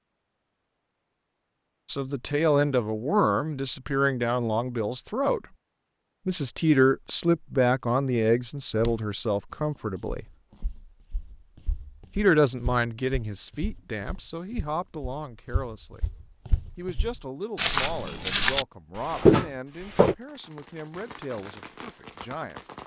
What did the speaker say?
of the tail end of a worm disappearing down Long Bill's throat. Mrs. Teeter slipped back on the eggs and settled herself comfortably. Peter doesn't mind getting his feet damp, so he hopped along carelessly. He was just a little smaller than Welcome Robin, and in comparison with him, Redtail was a perfect giant.